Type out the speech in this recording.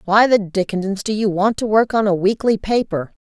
Why the dickens do you want to work on a weekly paper?